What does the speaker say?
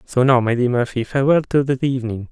So now, my dear Murphy, farewell till this evening.